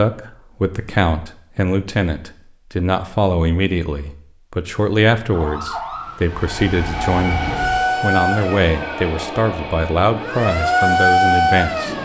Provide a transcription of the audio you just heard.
with the Count and Lieutenant did not follow immediately, but shortly afterwards they proceeded to join them. When on their way, they were startled by loud cries from those in advance.